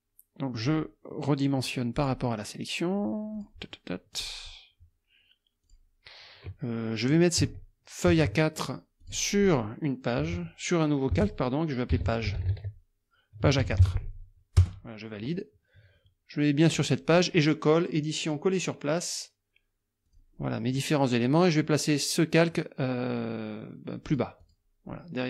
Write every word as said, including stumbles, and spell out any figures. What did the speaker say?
Donc je redimensionne par rapport à la sélection. Euh, je vais mettre ces feuilles A quatre sur une page, sur un nouveau calque, pardon, que je vais appeler page. Page A quatre. Voilà, je valide. Je mets bien sur cette page et je colle, édition coller sur place. Voilà mes différents éléments et je vais placer ce calque euh, ben, plus bas. Voilà, derrière.